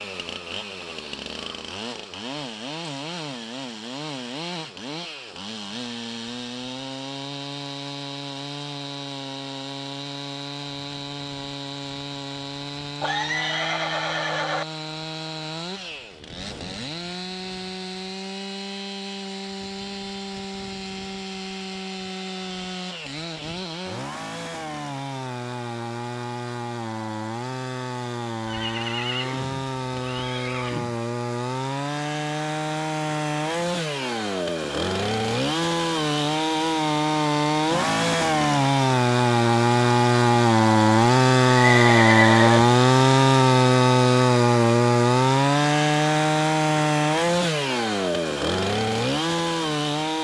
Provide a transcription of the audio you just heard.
(no speech)